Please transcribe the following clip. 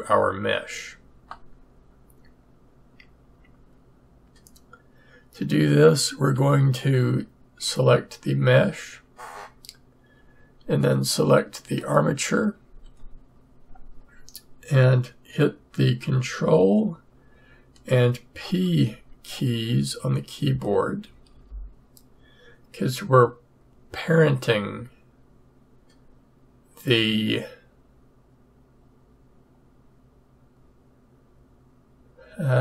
our mesh. To do this, we're going to select the mesh and then select the armature and hit the Control and P keys on the keyboard because we're parenting the